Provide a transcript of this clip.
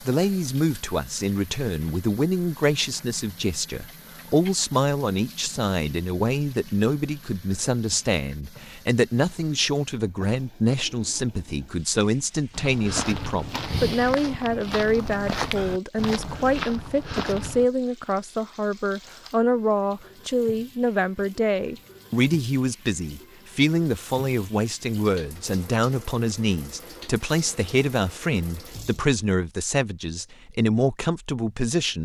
The ladies move to us in return with a winning graciousness of gesture. All smile on each side in a way that nobody could misunderstand, and that nothing short of a grand national sympathy could so instantaneously prompt. But Nellie had a very bad cold, and was quite unfit to go sailing across the harbour on a raw, chilly November day. Really he was busy, feeling the folly of wasting words, and down upon his knees, to place the head of our friend, the prisoner of the savages, in a more comfortable position